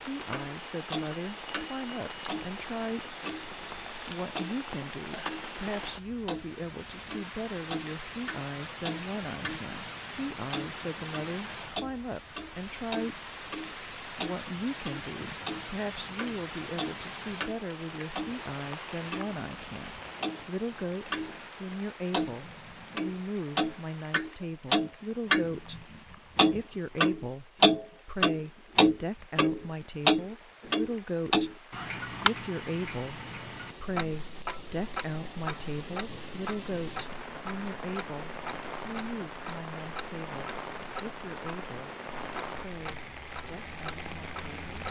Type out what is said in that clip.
"You are," said the mother. "Climb up and try what you can do. Perhaps you will be able to see better with your 3 eyes than One Eye can." "'Three Eyes," said the mother. "Climb up and try what you can do. Perhaps you will be able to see better with your 3 eyes than One Eye can." "Little goat, when you're able, remove my nice table. Little goat, if you're able, pray deck out my table. Little goat, if you're able, pray deck out my table. Little goat, when you're able, remove my nice table. If you're able, pray deck out my table."